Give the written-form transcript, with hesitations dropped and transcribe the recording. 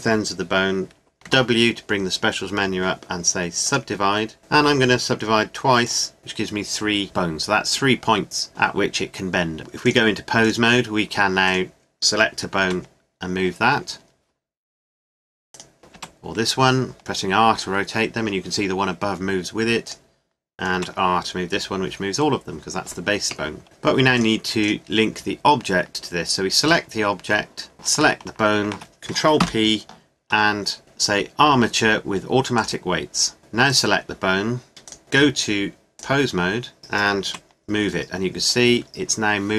ends of the bone, W to bring the specials menu up and say subdivide, and I'm going to subdivide twice, which gives me 3 bones. So that's 3 points at which it can bend. If we go into pose mode, we can now select a bone and move that, or this one, pressing R to rotate them, and you can see the one above moves with it, and R to move this one, which moves all of them because that's the base bone. But we now need to link the object to this, so we select the object, select the bone, Control P, and say armature with automatic weights. Now select the bone, go to pose mode and move it, and you can see it's now moved